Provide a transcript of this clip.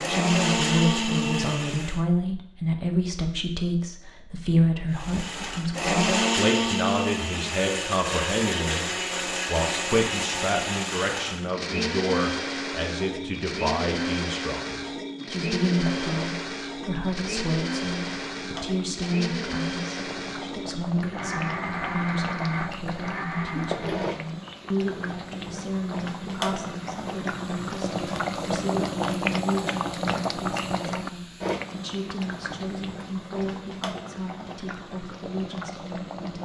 Shanda reveals who is already Twilight, and at every step she takes, the fear at her heart becomes closer. Blake nodded his head comprehendingly, whilst Quentin spat in the direction of the door as if to defy eavesdroppers. She's beginning to feel. Her heart swells her, the tears staining her eyes. There's one good sign, corners of the neck cable, and the tears fall. Immediately after the ceremony, the Cossacks, heard upon Crystal, proceeded to make an allusion to the place of Zephyr. The chieftain was chosen, and forward he fought his heart to take the oath of allegiance to him.